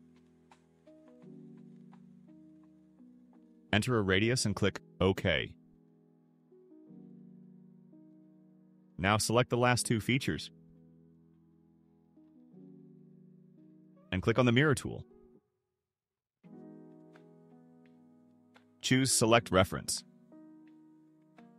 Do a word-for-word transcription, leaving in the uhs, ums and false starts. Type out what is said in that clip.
Enter a radius and click OK. Now select the last two features and click on the mirror tool. Choose Select Reference.